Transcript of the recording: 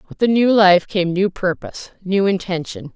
With the new life came new purpose, new intention.